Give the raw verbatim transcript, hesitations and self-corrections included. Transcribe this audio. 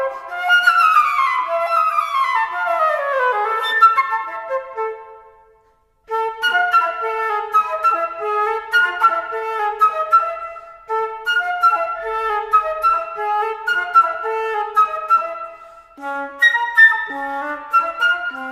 (no speech)